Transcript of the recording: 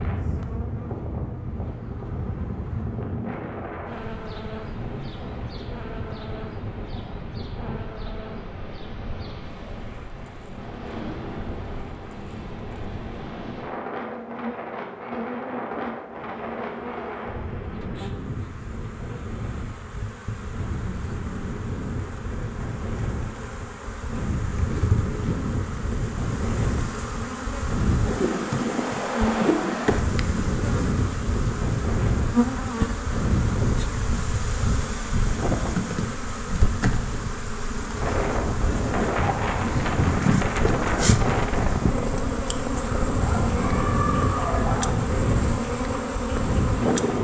(no speech)